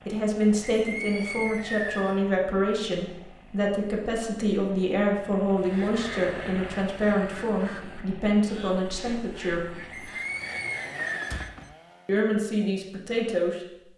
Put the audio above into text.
It has been stated in the former chapter on evaporation that the capacity of the air for holding moisture in a transparent form depends upon its temperature. Germans see these potatoes